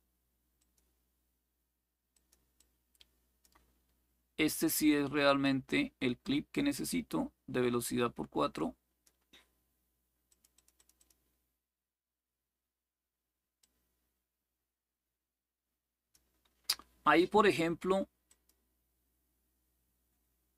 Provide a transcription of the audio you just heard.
Este sí es realmente el clip que necesito de velocidad por 4. Ahí, por ejemplo,